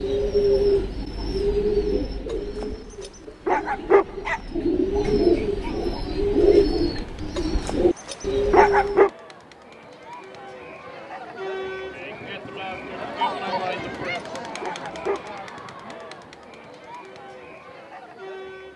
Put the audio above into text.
(no speech)